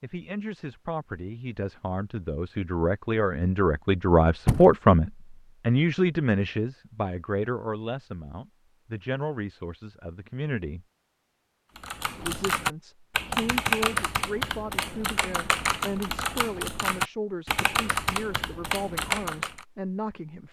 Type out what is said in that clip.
If he injures his property, he does harm to those who directly or indirectly derive support from it, and usually diminishes, by a greater or less amount, the general resources of the community. Resistance came towards its great body through the air, landing squarely upon the shoulders of the priest nearest the revolving arms, and knocking him